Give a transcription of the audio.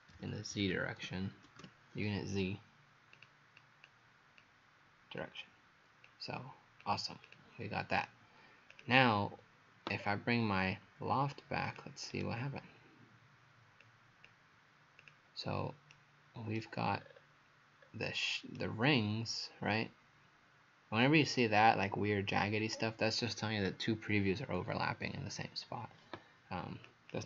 in the Z direction, unit Z direction. So awesome, we got that. Now if I bring my loft back, let's see what happened. So we've got the rings, right? Whenever you see that like weird jaggedy stuff, that's just telling you that two previews are overlapping in the same spot.